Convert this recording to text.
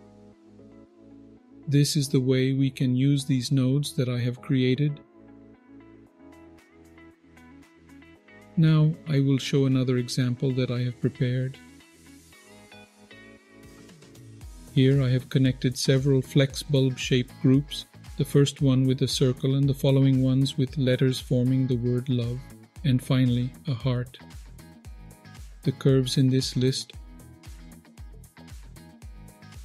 This is the way we can use these nodes that I have created. Now I will show another example that I have prepared. Here I have connected several flex bulb shaped groups, the first one with a circle and the following ones with letters forming the word love, and finally a heart. The curves in this list